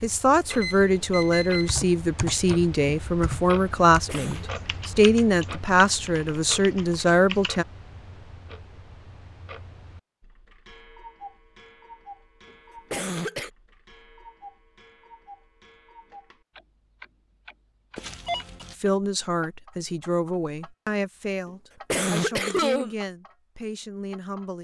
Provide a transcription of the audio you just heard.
His thoughts reverted to a letter received the preceding day from a former classmate, stating that the pastorate of a certain desirable town filled his heart as he drove away. I have failed. I shall begin again, patiently and humbly.